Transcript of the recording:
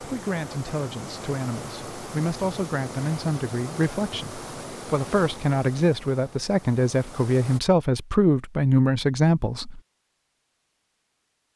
If we grant intelligence to animals, we must also grant them in some degree reflection, for the first cannot exist without the second, as F. Cuvier himself has proved by numerous examples.